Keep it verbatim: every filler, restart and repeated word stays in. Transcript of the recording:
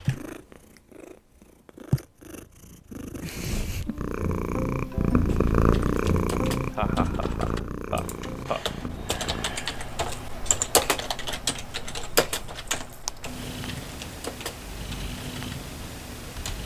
(no speech)